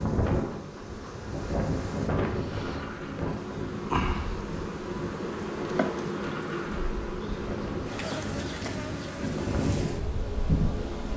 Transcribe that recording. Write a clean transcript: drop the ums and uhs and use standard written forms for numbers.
(no speech)